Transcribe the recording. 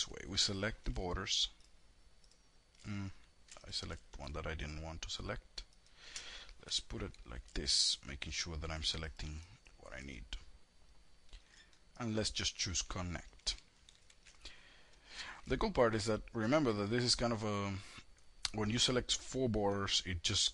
way. We select the borders. I select one that I didn't want to select. Let's put it like this, making sure that I'm selecting what I need. And let's just choose connect. The cool part is that, remember that this is kind of a, when you select 4 borders, it just